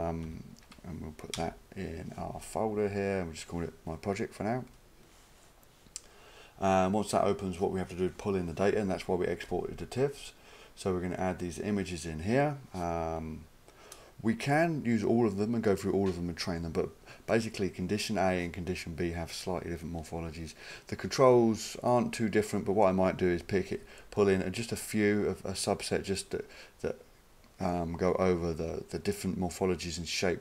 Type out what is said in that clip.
And we'll put that in our folder here, and we'll just call it my project for now. Once that opens, what we have to do is pull in the data, and that's why we exported to TIFFs. So we're going to add these images in here. We can use all of them and go through all of them and train them, but basically condition A and condition B have slightly different morphologies. The controls aren't too different, but what I might do is pull in just a few of a subset just that go over the different morphologies and shape